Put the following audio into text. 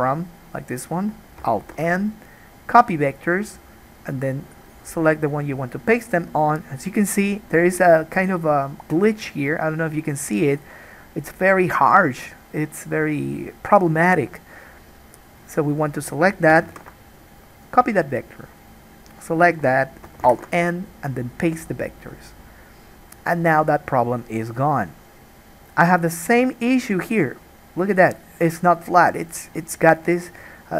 from, like this one, Alt-N, copy vectors, and then select the one you want to paste them on. As you can see, there is a kind of a glitch here. I don't know if you can see it. It's very harsh. It's very problematic. So we want to select that, copy that vector, select that, Alt-N, and then paste the vectors. And now that problem is gone. I have the same issue here. Look at that. It's not flat. It's got this